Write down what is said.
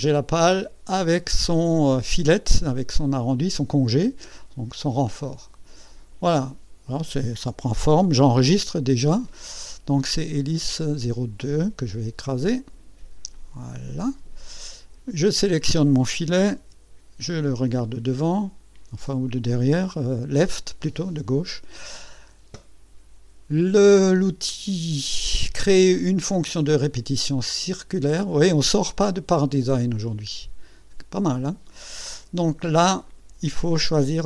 J'ai la pale avec son filet, avec son arrondi, son congé, donc son renfort. Voilà, alors ça prend forme, j'enregistre déjà. Donc c'est hélice 02 que je vais écraser. Voilà. Je sélectionne mon filet, je le regarde de devant, enfin ou de derrière, left plutôt, de gauche. L'outil crée une fonction de répétition circulaire. Oui, on ne sort pas de Part Design aujourd'hui. Pas mal, hein? Donc là, il faut choisir